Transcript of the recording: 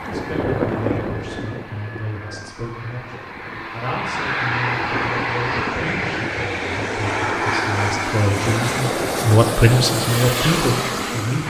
What princes and what people?